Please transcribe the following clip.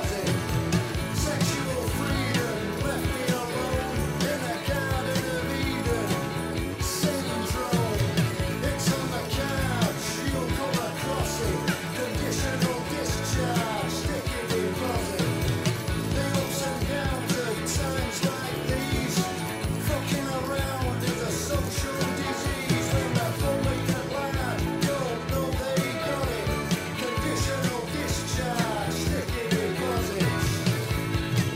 (no speech)